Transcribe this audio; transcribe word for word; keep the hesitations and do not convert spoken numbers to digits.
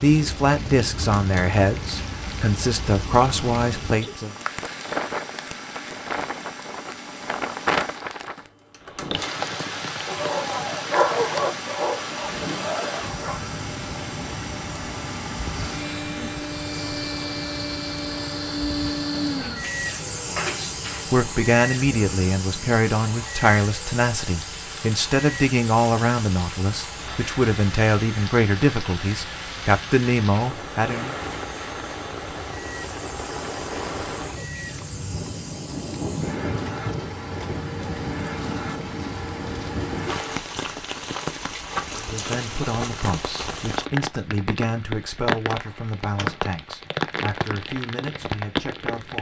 These flat discs on their heads consist of crosswise plates of Work began immediately and was carried on with tireless tenacity. Instead of digging all around the Nautilus, which would have entailed even greater difficulties, Captain Nemo had him was then put on the pumps, which instantly began to expel water from the ballast tanks. After a few minutes we had checked our